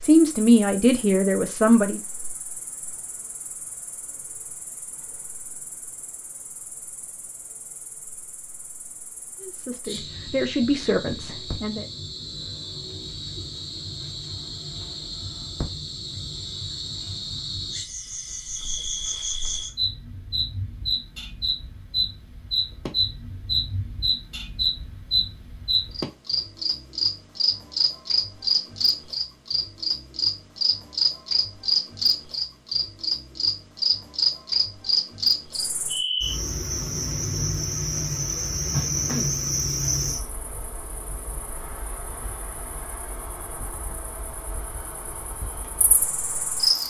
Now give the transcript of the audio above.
Seems to me I did hear there was somebody. There should be servants, and that.